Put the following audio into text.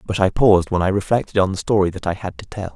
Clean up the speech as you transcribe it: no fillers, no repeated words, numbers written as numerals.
but I paused when I reflected on the story that I had to tell.